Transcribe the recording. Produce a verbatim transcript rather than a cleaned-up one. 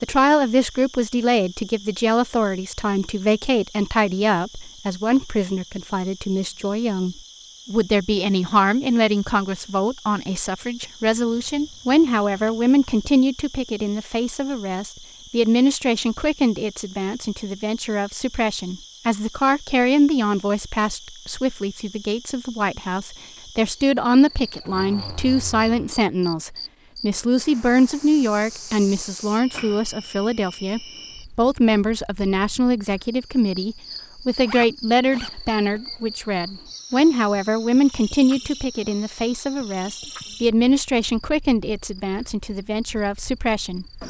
The trial of this group was delayed to give the jail authorities time to vacate and tidy up, as one prisoner confided to Miss Joy Young. Would there be any harm in letting Congress vote on a suffrage resolution? When, however, women continued to picket in the face of arrest, the administration quickened its advance into the venture of suppression. As the car carrying the envoys passed swiftly through the gates of the White House, there stood on the picket line two silent sentinels, Miss Lucy Burns of New York and Missus Lawrence Lewis of Philadelphia, both members of the National Executive Committee, with a great lettered banner which read, "When, however, women continued to picket in the face of arrest, the administration quickened its advance into the venture of suppression."